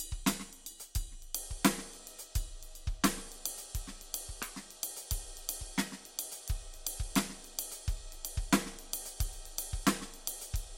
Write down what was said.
(no speech)